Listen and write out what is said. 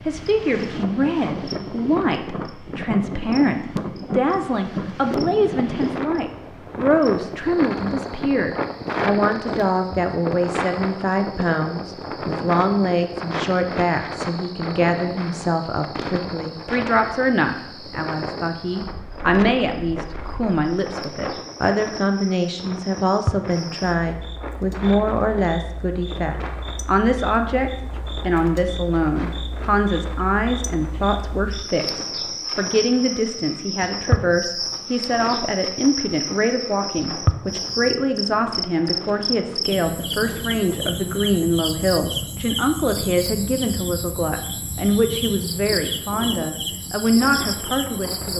His figure became red, white, transparent, dazzling, a blaze of intense light. Rose trembled and disappeared. I want a dog that will weigh 75 pounds, with long legs and short back, so he can gather himself up quickly. 3 drops are enough, at last thought he. I may at least cool my lips with it. Other combinations have also been tried, with more or less good effect. On this object, and on this alone, Hans's eyes and thoughts were fixed. Forgetting the distance he had to traverse, he set off at an impudent rate of walking, which greatly exhausted him before he had scaled the first range of the green and low hills, which an uncle of his had given to Little Gluck, and which he was very fond of, and would not have parted with for the